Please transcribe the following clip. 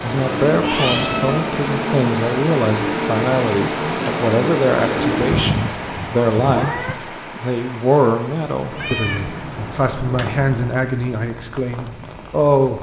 Bare pawns point to the things I realize finality, that whatever their activation, their life, they were metal. Bitterly, and clasping my hands in agony, I exclaim, "Oh,